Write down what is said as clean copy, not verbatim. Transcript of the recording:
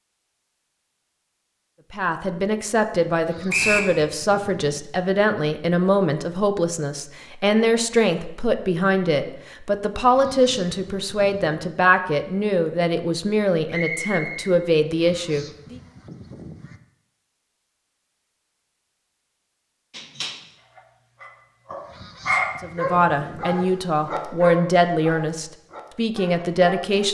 The path had been accepted by the conservative suffragists evidently in a moment of hopelessness, and their strength put behind it. But the politician to persuade them to back it knew that it was merely an attempt to evade the issue. Of Nevada and Utah were in deadly earnest. Speaking at the dedication